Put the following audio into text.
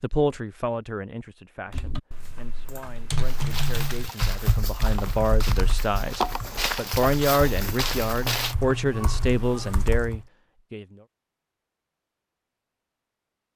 The poultry followed her in interested fashion, and swine grunted interrogations at her from behind the bars of their sties. But barnyard and rickyard, orchard and stables and dairy gave no